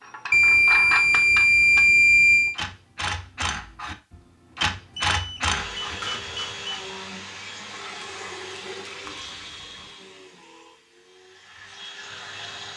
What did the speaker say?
(no speech)